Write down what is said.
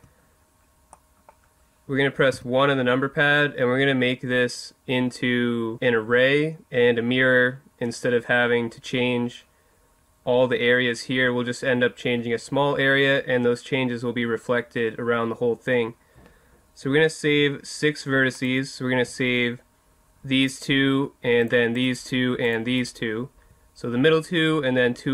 We're going to press 1 on the number pad, and we're going to make this into an array and a mirror. Instead of having to change all the areas here, we'll just end up changing a small area, and those changes will be reflected around the whole thing. So we're going to save 6 vertices. So we're going to save these 2, and then these 2, and these 2. So the middle 2, and then 2